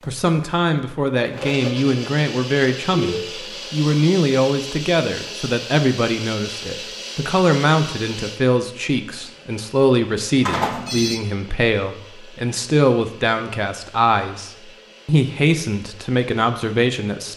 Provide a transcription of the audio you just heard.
For some time before that game, you and Grant were very chummy. You were nearly always together, so that everybody noticed it. The color mounted into Phil's cheeks and slowly receded, leaving him pale, and still with downcast eyes. He hastened to make an observation that